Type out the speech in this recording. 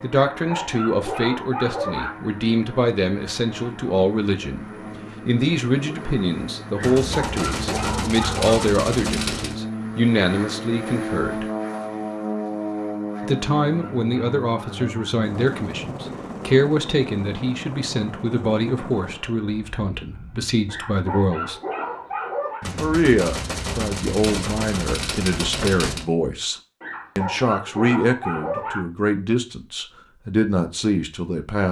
The doctrines, too, of fate or destiny were deemed by them essential to all religion. In these rigid opinions, the whole sectaries, amidst all their other differences, unanimously concurred. At the time when the other officers resigned their commissions, care was taken that he should be sent with a body of horse to relieve Taunton, besieged by the royals. "Maria!" cried the old miner in a despairing voice, and shocks re-echoed to a great distance and did not cease till they passed